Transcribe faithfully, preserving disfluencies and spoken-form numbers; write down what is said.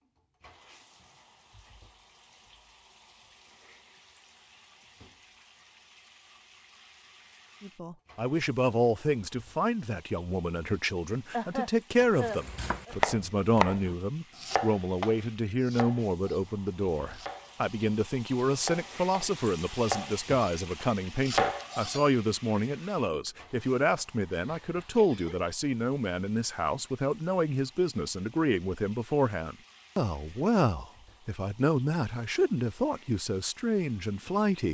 I wish above all things to find that young woman and her children, and to take care of them. But since Madonna knew them, Romola waited to hear no more, but opened the door. I begin to think you are a cynic philosopher in the pleasant disguise of a cunning painter. I saw you this morning at Nello's. If you had asked me then, I could have told you that I see no man in this house without knowing his business and agreeing with him beforehand. Oh, well, if I'd known that, I shouldn't have thought you so strange and flighty.